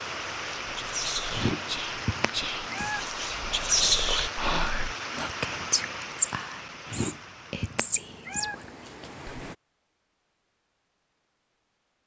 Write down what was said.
Look into its eyes. It sees what we can.